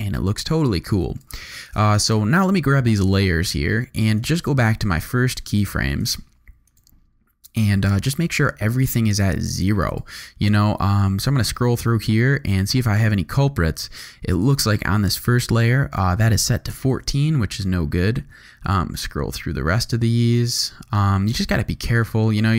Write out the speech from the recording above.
and it looks totally cool. So now let me grab these layers here and just go back to my first keyframes. And just make sure everything is at 0, you know. So I'm going to scroll through here and see if I have any culprits. It looks like on this first layer that is set to 14, which is no good. Scroll through the rest of these. You just got to be careful, you know.